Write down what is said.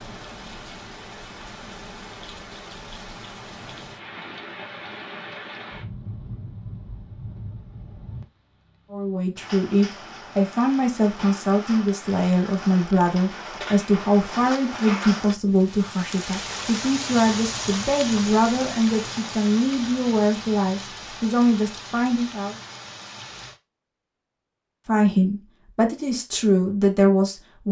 Way through it, I found myself consulting the Slayer of my brother as to how far it would be possible to hush it up. He thinks you are just the baby brother and that he can lead you where he likes. He's only just finding out. Fire him. But it is true that there was